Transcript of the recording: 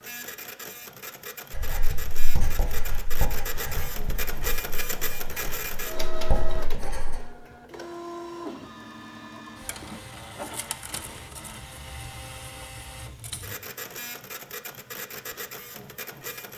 (no speech)